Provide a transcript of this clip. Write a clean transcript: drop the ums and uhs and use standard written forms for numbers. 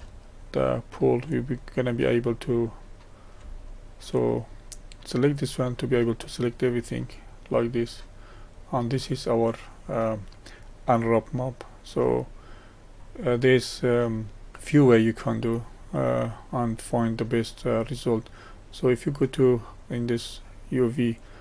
the pool, we're gonna be able to select this one to be able to select everything like this. And this is our unwrap map. So there's few ways you can do and find the best result. So if you go to in this UV